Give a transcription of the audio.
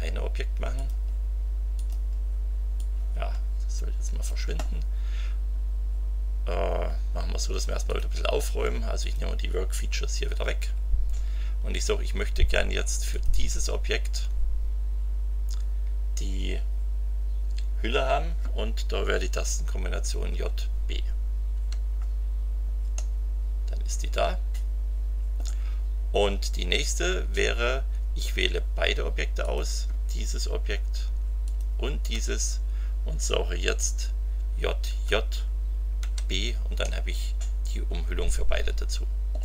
ein Objekt machen. Ja, das soll jetzt mal verschwinden. Machen wir so, dass wir erstmal wieder ein bisschen aufräumen. Also ich nehme die Work Features hier wieder weg. Und ich sage, ich möchte gerne jetzt für dieses Objekt die Hülle haben und da wäre die Tastenkombination JB. Dann ist die da. Und die nächste wäre, ich wähle beide Objekte aus, dieses Objekt und dieses, und sage jetzt JJB und dann habe ich die Umhüllung für beide dazu.